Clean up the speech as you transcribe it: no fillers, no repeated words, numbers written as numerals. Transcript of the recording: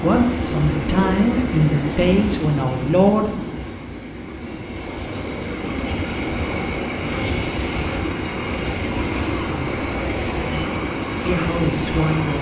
Once on a time in the days when our Lord Yahweh Swallow